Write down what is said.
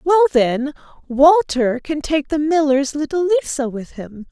Well then, Walter can take the miller's little Lisa with him.